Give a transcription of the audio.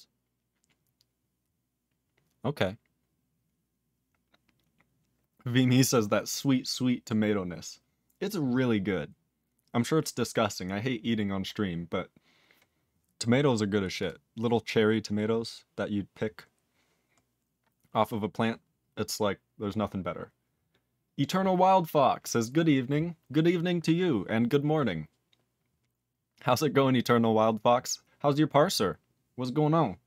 Okay. VME says that sweet, sweet tomato-ness. It's really good. I'm sure it's disgusting. I hate eating on stream, but tomatoes are good as shit. Little cherry tomatoes that you'd pick off of a plant. It's like, there's nothing better. Eternal Wild Fox says, good evening. Good evening to you, and good morning. How's it going, Eternal Wild Fox? How's your parser? What's going on?